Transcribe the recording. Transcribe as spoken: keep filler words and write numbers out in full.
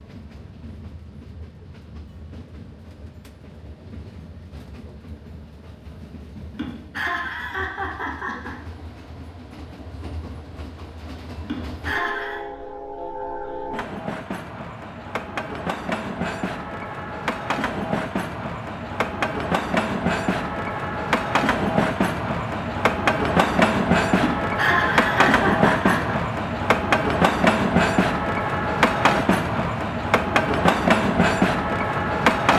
(no speech)